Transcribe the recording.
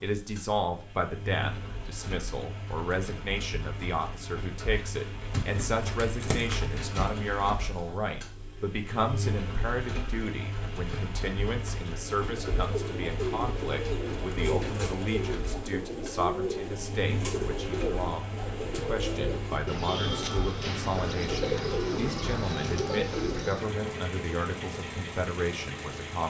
It is dissolved by the death, dismissal, or resignation of the officer who takes it, and such resignation is not a mere optional right, but becomes an imperative duty when continuance in the service comes to be in conflict with the ultimate allegiance due to the sovereignty of the state to which he belonged. Questioned by the modern school of consolidation, these gentlemen admit that the government under the Articles of Confederation was a